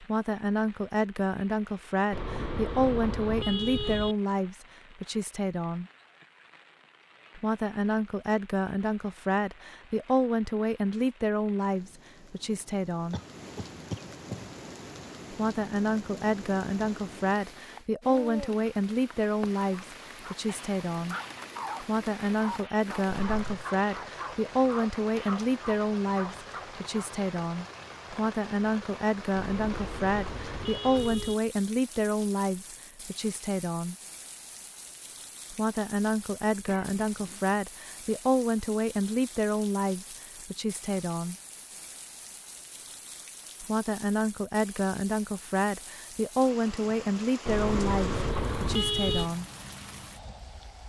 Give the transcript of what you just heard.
Mother and Uncle Edgar and Uncle Fred, they all went away and lived their own lives, but she stayed on. Mother and Uncle Edgar and Uncle Fred, they all went away and lived their own lives, but she stayed on. Mother and Uncle Edgar and Uncle Fred, they all went away and lived their own lives, but she stayed on. Mother and Uncle Edgar and Uncle Fred, they all went away and lived their own lives, but she stayed on. Mother and Uncle Edgar and Uncle Fred, they all went away and lived their own lives, but she stayed on. Mother and Uncle Edgar and Uncle Fred, they all went away and lived their own lives, but she stayed on. Mother and Uncle Edgar and Uncle Fred, they all went away and lived their own lives, but she stayed on.